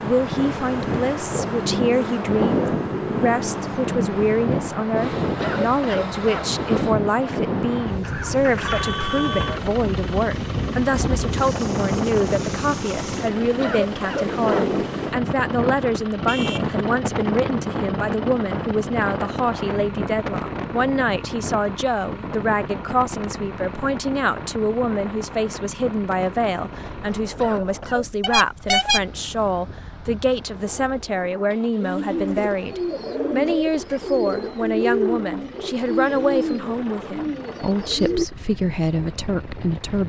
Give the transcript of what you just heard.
Will he find bliss which here he dreamed, Rest which was weariness on earth, Knowledge which, if for life it beamed, Served but to prove it void of worth? And thus Mr. Tulkinghorn knew that the copyist had really been Captain Harding, and that the letters in the bundle had once been written to him by the woman who was now the haughty Lady Dedlock. One night he saw Joe, the ragged crossing sweeper, pointing out to a woman whose face was hidden by a veil, and whose form was closely wrapped in a French shawl, the gate of the cemetery where Nemo had been buried. Many years before, when a young woman, she had run away from home with him. Old ship's figurehead of a Turk in a turban.